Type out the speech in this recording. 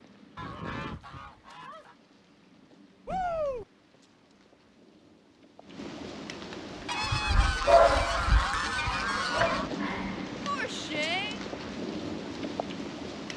(no speech)